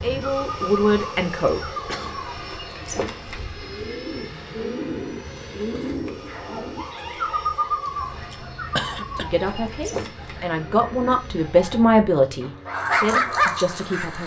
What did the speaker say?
Abel Woodward and Co. Get up, okay? And I got one up to the best of my ability. Said just to keep up her